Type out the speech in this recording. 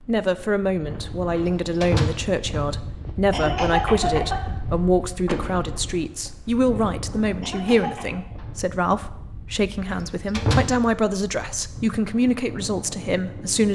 Never for a moment while I lingered alone in the churchyard. Never when I quitted it and walked through the crowded streets. "You will write the moment you hear anything," said Ralph, shaking hands with him. "Write down my brother's address. You can communicate results to him as soon as